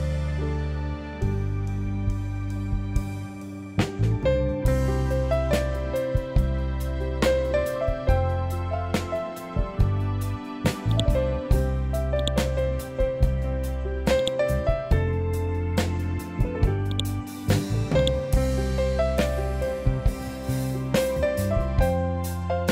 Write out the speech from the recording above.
(no speech)